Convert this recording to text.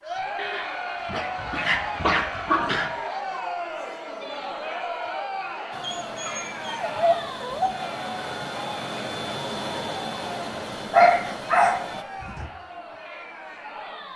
(no speech)